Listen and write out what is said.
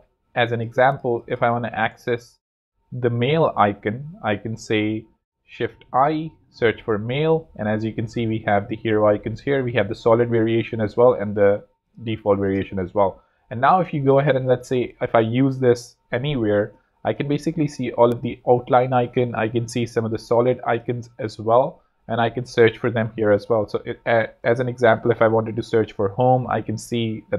as an example, if I want to access the mail icon, I can say Shift I, search for mail, and as you can see, we have the hero icons here. We have the solid variation as well and the default variation as well. And now if you go ahead and let's say if I use this anywhere, I can basically see all of the outline icon. I can see some of the solid icons as well, and I can search for them here as well. So as an example, if I wanted to search for home, I can see that